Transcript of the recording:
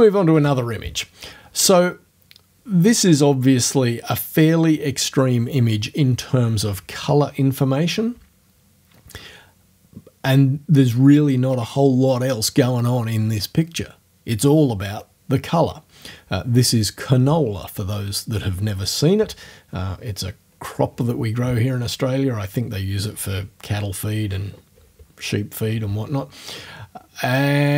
Move on to another image. So this is obviously a fairly extreme image in terms of color information, and there's really not a whole lot else going on in this picture. It's all about the color. This is canola, for those that have never seen it. It's a crop that we grow here in Australia. I think they use it for cattle feed and sheep feed and whatnot.